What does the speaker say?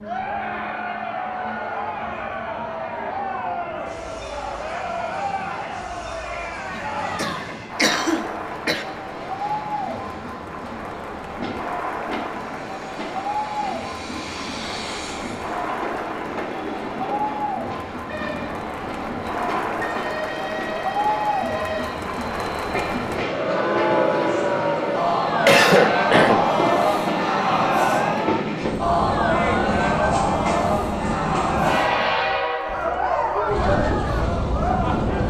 (no speech)